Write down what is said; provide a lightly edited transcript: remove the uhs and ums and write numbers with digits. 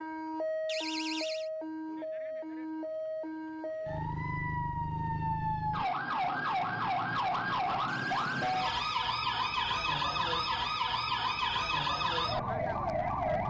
(no speech)